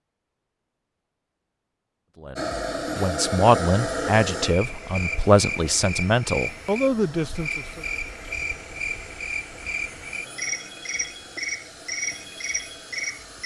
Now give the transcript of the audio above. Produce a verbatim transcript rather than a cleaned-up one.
Whence maudlin, adjective, unpleasantly sentimental. Although the distance is so